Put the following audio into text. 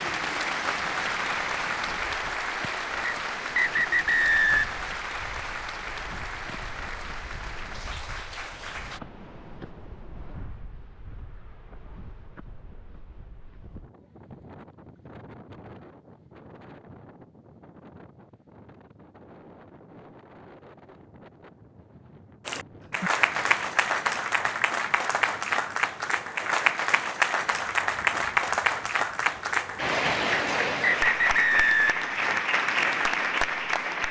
(no speech)